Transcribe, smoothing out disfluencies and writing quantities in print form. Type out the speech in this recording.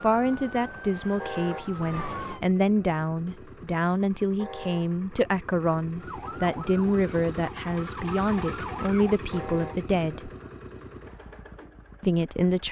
Far into that dismal cave he went, and then down, down until he came to Acheron, that dim river that has beyond it only the people of the dead.